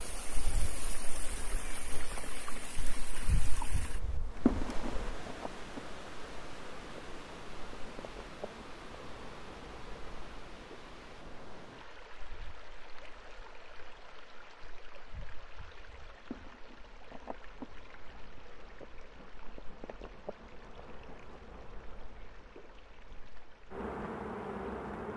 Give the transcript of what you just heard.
(no speech)